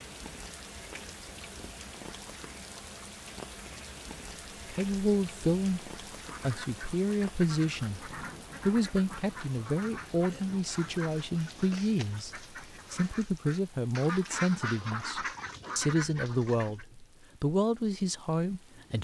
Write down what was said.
Peggle will fill a superior position. Who has been kept in a very ordinary situation for years, simply because of her morbid sensitiveness. Citizen of the world. The world was his home, and